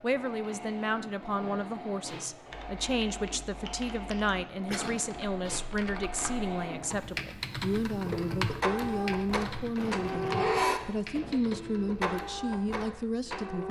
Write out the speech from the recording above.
Waverley was then mounted upon one of the horses, a change which the fatigue of the night and his recent illness rendered exceedingly acceptable. You and I were both very young when my poor mother died, but I think you must remember that she, like the rest of her